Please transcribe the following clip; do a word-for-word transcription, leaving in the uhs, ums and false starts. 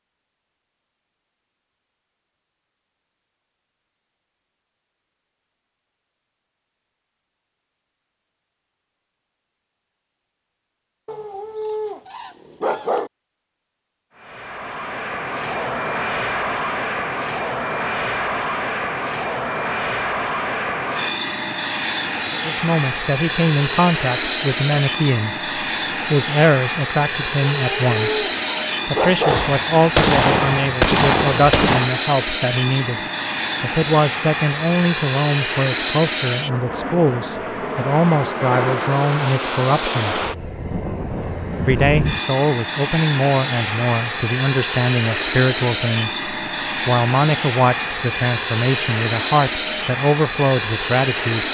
This moment that he came in contact with the Manichaeans, whose errors attracted him at once. Patricius was altogether unable to give Augustine the help that he needed. If it was second only to Rome for its culture and its schools, it almost rivaled Rome in its corruption. Every day his soul was opening more and more to the understanding of spiritual things, while Monica watched the transformation with a heart that overflowed with gratitude